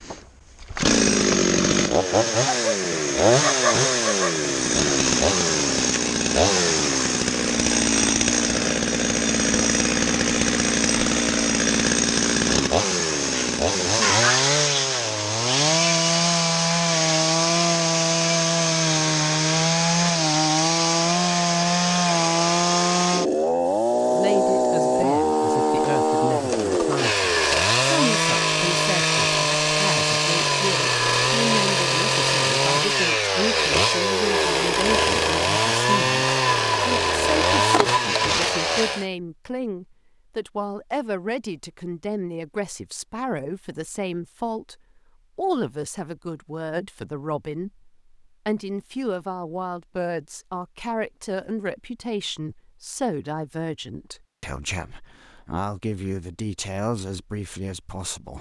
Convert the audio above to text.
Name Pling, that while ever ready to condemn the aggressive sparrow for the same fault, all of us have a good word for the robin, and in few of our wild birds are character and reputation so divergent. Old chap, I'll give you the details as briefly as possible.